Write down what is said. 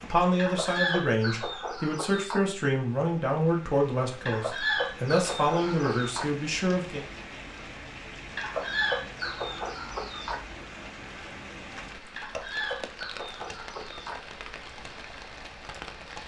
Upon the other side of the range, he would search for a stream running downward toward the west coast, and thus following the rivers he would be sure of game.